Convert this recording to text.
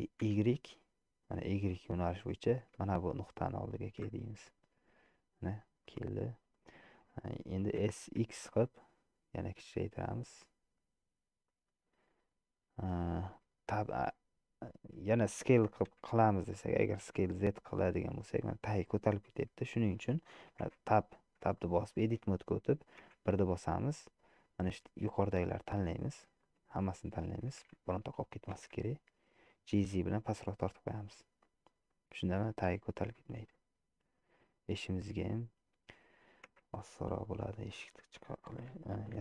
Y, mana Y yo'nalish bo'yicha mana bu nuqtani oldiga keldingiz. Mana keldi. Endi SX qilib yana kichiktiramiz. Yana scale qilamiz desak, agar scale Z qiladigan bo'lsak, mana tay ko'tarilib ketyapti. Shuning uchun tabni bosib edit modga o'tib, birda bosamiz. Mana shu yuqoridagilar tanlaymiz. Hammasini tanlaymiz. Bironta qolib ketmasi kerak. GZ bilan pastroq tortib qo'yamiz. Shunda mana tay ko'tarilib ketmaydi. Eshimizga ham osonroq bo'ladi. Eshikni chiqarib